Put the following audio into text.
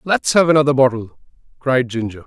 "Let's have another bottle," cried Ginger.